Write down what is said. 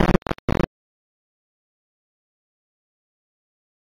(no speech)